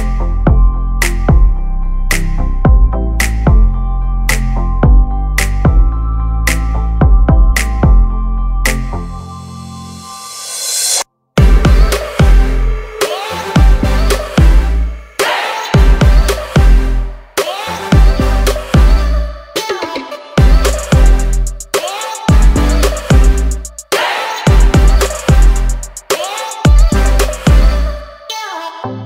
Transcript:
(no speech)